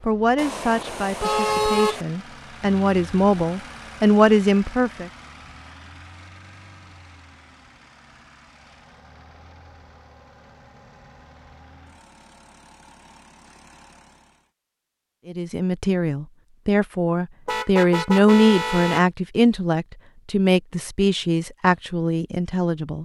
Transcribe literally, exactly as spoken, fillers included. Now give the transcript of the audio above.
For what is such by participation, and what is mobile, and what is imperfect? It is immaterial. Therefore, there is no need for an active intellect to make the species actually intelligible.